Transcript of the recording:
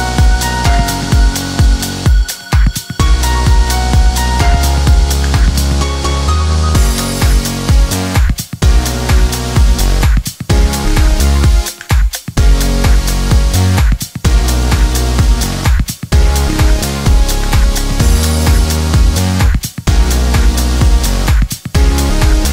(no speech)